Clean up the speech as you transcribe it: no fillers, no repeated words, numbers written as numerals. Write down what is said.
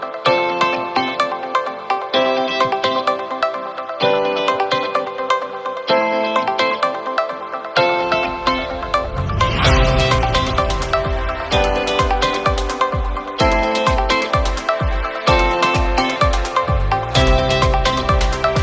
(no speech)